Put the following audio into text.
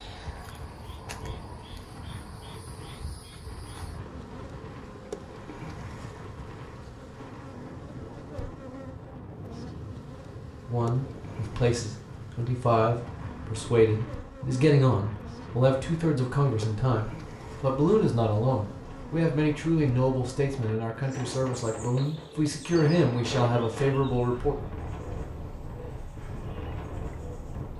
One of places, 25, persuaded, is getting on. We'll have 2/3 of Congress in time. But Balloon is not alone. We have many truly noble statesmen in our country's service like Balloon. If we secure him, we shall have a favorable report.